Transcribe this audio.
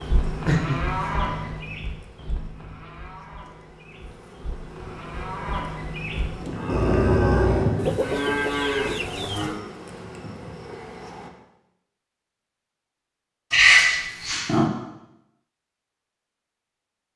(no speech)